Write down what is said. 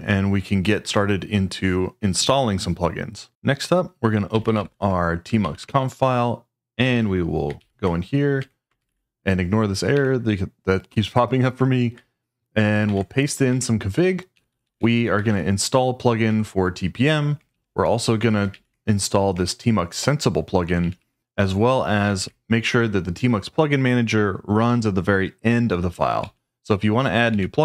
and we can get started into installing some plugins. Next up, we're going to open up our tmux conf file, and we will go in here and ignore this error that keeps popping up for me. And we'll paste in some config. We are going to install a plugin for TPM. We're also going to install this tmux sensible plugin, as well as make sure that the tmux plugin manager runs at the very end of the file. So if you want to add new plugins,